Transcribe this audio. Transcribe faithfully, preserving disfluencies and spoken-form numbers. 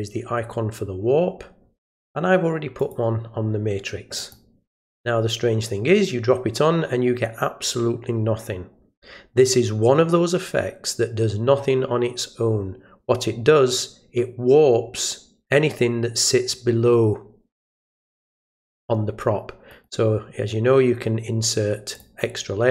is the icon for the warp, and I've already put one on the matrix. Now the strange thing is, you drop it on and you get absolutely nothing. This is one of those effects that does nothing on its own. What it does, it warps anything that sits below on the prop. So as you know, you can insert extra layers.